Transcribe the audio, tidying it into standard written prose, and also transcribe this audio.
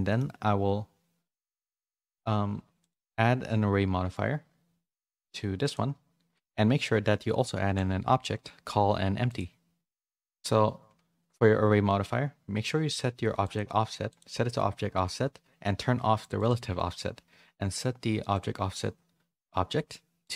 Then I will add an array modifier to this one, and make sure that you also add in an object call an empty. So for your array modifier, make sure you set your object offset, set it to object offset, and turn off the relative offset, and set the object offset object